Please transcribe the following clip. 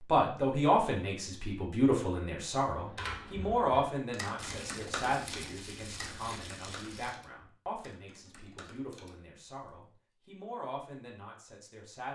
But though he often makes his people beautiful in their sorrow, he more often than not sets their sad figures against a common and ugly background. Often makes his people beautiful in their sorrow, he more often than not sets their sad